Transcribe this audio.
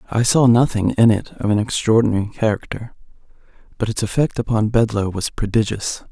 I saw nothing in it of an extraordinary character, but its effect upon Bedloe was prodigious.